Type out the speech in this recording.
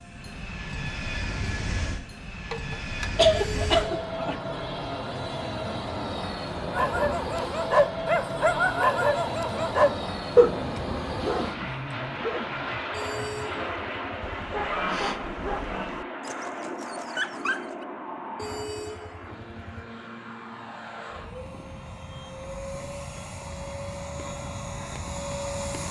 (no speech)